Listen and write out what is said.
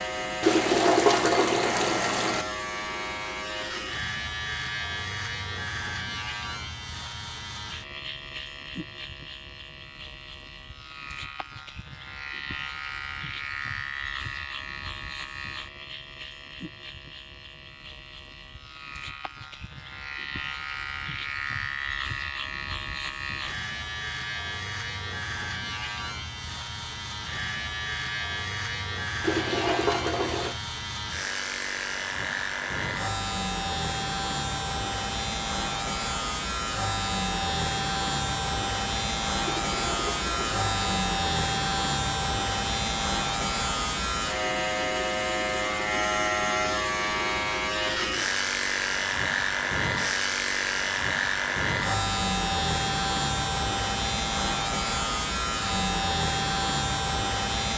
(no speech)